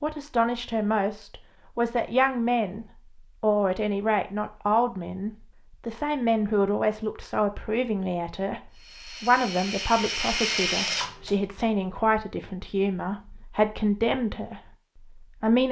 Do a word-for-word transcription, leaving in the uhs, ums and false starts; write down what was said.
What astonished her most was that young men, or at any rate not old men, the same men who had always looked so approvingly at her, one of them, the public prosecutor, she had seen in quite a different humour, had condemned her. I mean